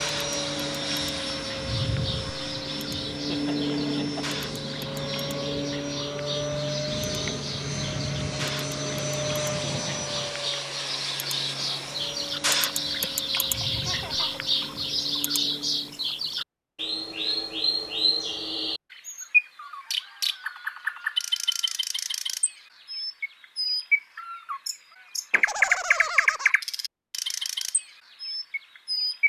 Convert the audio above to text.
(no speech)